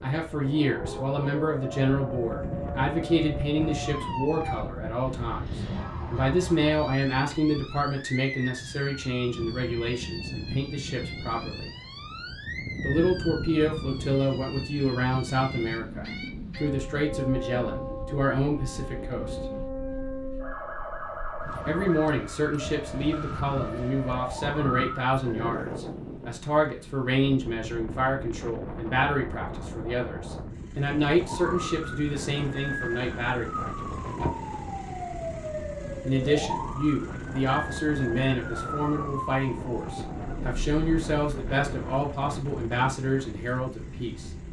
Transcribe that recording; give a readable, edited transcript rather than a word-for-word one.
I have for years, while a member of the General Board, advocated painting the ship's war color at all times. And by this mail, I am asking the department to make the necessary change in the regulations and paint the ships properly. The little torpedo flotilla went with you around South America, through the Straits of Magellan, to our own Pacific coast. Every morning, certain ships leave the column and move off 7,000 or 8,000 yards, as targets for range measuring, fire control, and battery practice for the others. And at night, certain ships do the same thing for night battery practice. In addition, you, the officers and men of this formidable fighting force, have shown yourselves the best of all possible ambassadors and heralds of peace.